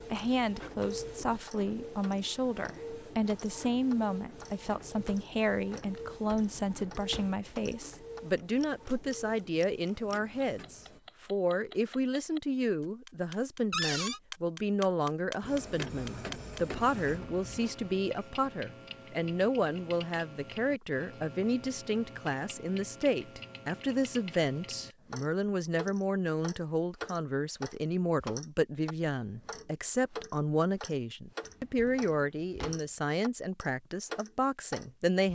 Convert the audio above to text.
A hand closed softly on my shoulder, and at the same moment I felt something hairy and cologne-scented brushing my face. But do not put this idea into our heads, for if we listen to you, the husbandman will be no longer a husbandman. The potter will cease to be a potter, and no one will have the character of any distinct class in the state. After this event, Merlin was never more known to hold converse with any mortal but Viviane, except on one occasion. Superiority in the science and practice of boxing than they